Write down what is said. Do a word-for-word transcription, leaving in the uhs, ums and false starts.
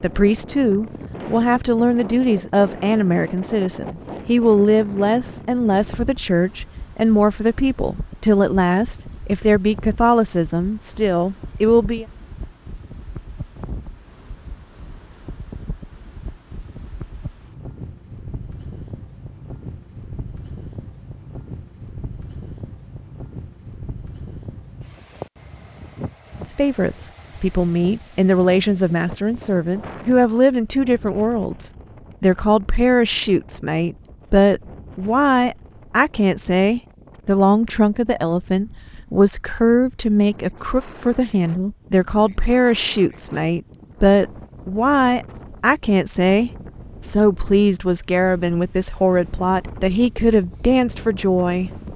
The priest, too, will have to learn the duties of an American citizen. He will live less and less for the church and more for the people, till at last, if there be Catholicism still, it will be its favorites. People meet in the relations of master and servant who have lived in two different worlds. They're called parachutes, mate. But why, I can't say. The long trunk of the elephant was curved to make a crook for the handle. They're called parachutes, mate. But why, I can't say. So pleased was Garabin with this horrid plot that he could have danced for joy.